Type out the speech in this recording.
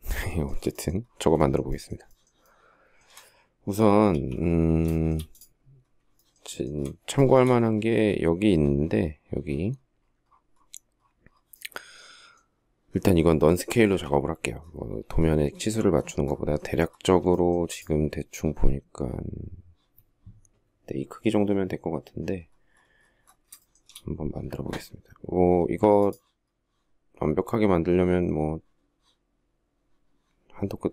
어쨌든 저거 만들어 보겠습니다. 우선 참고할 만한 게 여기 있는데, 여기 일단 이건 넌스케일로 작업을 할게요. 도면에 치수를 맞추는 것보다 대략적으로 지금 대충 보니까 이 크기 정도면 될 것 같은데 한번 만들어 보겠습니다. 이거 완벽하게 만들려면 한도 끝